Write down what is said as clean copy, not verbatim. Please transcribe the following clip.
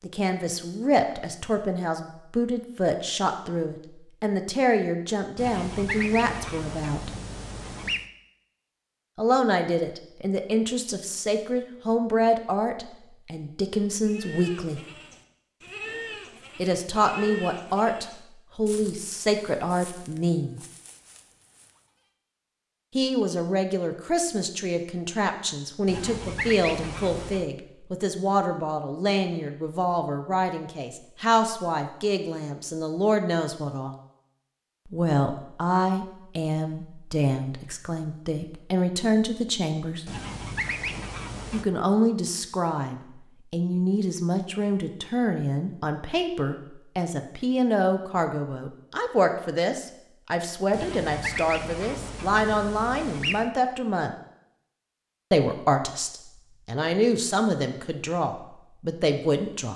The canvas ripped as Torpenhow's booted foot shot through it, and the terrier jumped down thinking rats were about. Alone I did it, in the interests of sacred, homebred art and Dickinson's Weekly. It has taught me what art, holy, sacred art, mean. He was a regular Christmas tree of contraptions when he took the field in full fig, with his water bottle, lanyard, revolver, riding case, housewife, gig lamps, and the Lord knows what all. "Well, I am damned," exclaimed Dick, and returned to the chambers. You can only describe, and you need as much room to turn in, on paper, as a P&O cargo boat. I've worked for this. I've sweated and I've starved for this, line on line and month after month. They were artists, and I knew some of them could draw, but they wouldn't draw.